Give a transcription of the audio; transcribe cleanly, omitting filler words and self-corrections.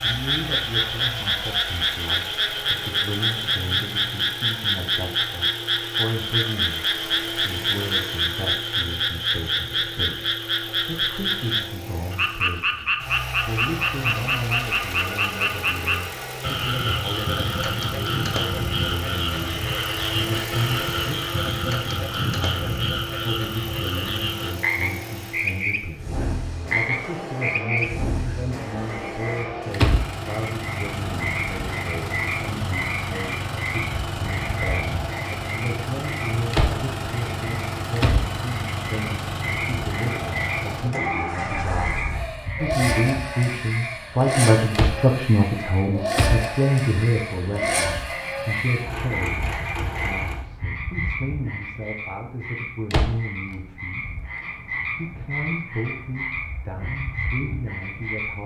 Frightened by the destruction of his home, he came to here for refuge. He feared cold. He trained himself out as if it were a new tree. He climbed boldly down through the ivy that